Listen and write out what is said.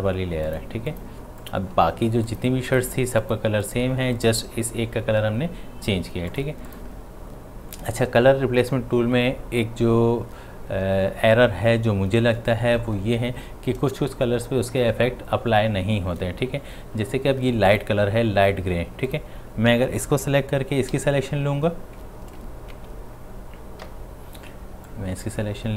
वाली लेयर है, ठीक है। अब बाकी जो जितनी भी शर्ट्स थी सबका कलर सेम है, जस्ट इस एक का कलर हमने चेंज किया है, ठीक है। अच्छा, कलर रिप्लेसमेंट टूल में एक जो एरर है जो मुझे लगता है वो ये है कि कुछ कुछ कलर्स पे उसके इफ़ेक्ट अप्लाई नहीं होते हैं, ठीक है। जैसे कि अब ये लाइट कलर है, लाइट ग्रे, ठीक है। मैं अगर इसको सेलेक्ट करके इसकी सिलेक्शन लूँगा, मैं इसकी सिलेक्शन